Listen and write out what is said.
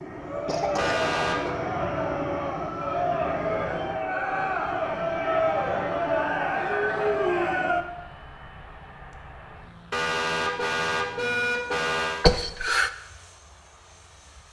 (no speech)